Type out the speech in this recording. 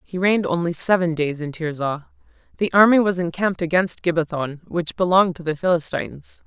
He reigned only 7 days in Tirzah. The army was encamped against Gibbethon, which belonged to the Philistines.